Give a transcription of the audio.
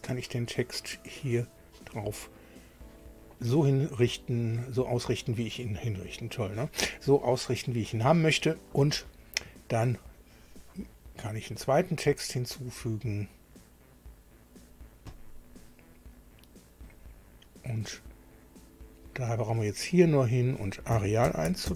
kann ich den Text hier drauf so hinrichten, so ausrichten, wie ich ihn hinrichten. Toll, ne? So ausrichten, wie ich ihn haben möchte. Und dann kann ich einen zweiten Text hinzufügen. Und da brauchen wir jetzt hier nur hin und Areal einzutragen.